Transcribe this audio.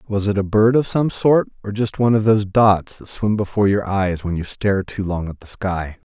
Was it a bird of some sort, or just one of those dots that swim before your eyes when you stare too long at the sky?